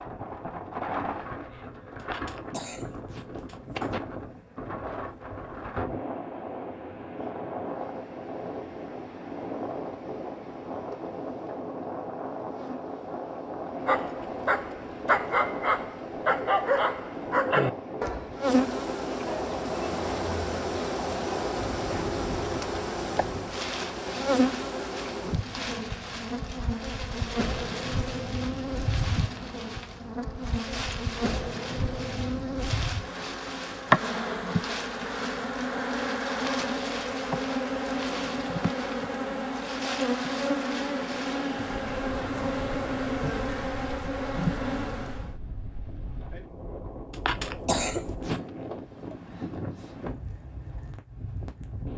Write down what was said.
(no speech)